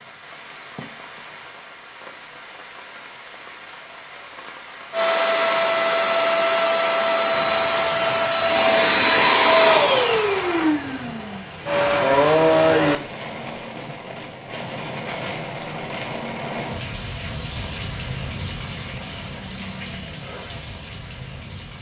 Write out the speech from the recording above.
(no speech)